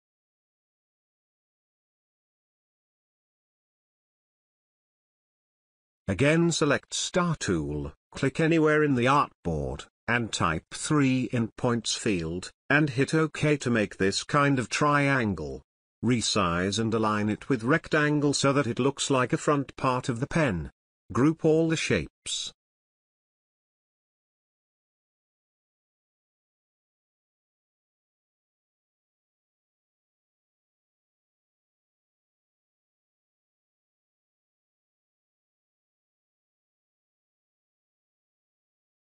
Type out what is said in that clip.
Again select Star Tool, click anywhere in the artboard, and type 3 in Points field, and hit OK to make this kind of triangle. Resize and align it with rectangle so that it looks like a front part of the pen. Group all the shapes.